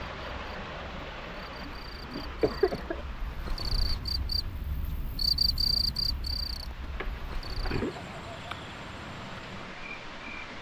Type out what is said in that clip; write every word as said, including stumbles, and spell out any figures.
(no speech)